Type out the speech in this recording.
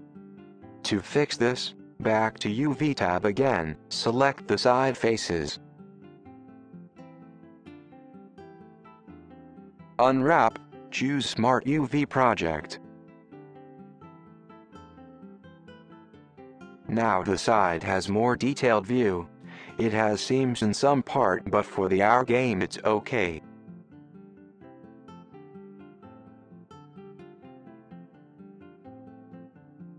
To fix this, back to UV tab again, select the side faces. Unwrap, choose Smart UV Project. Now the side has more detailed view. It has seams in some part, but for our game it's okay.